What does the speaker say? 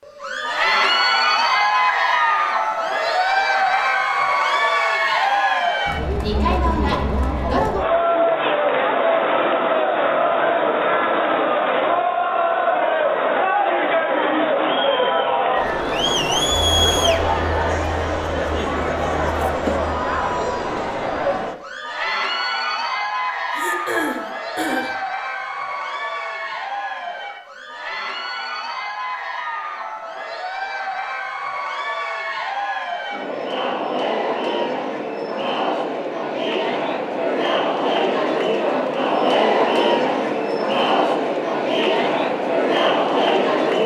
(no speech)